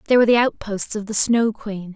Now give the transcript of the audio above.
There were the outposts of the Snow Queen,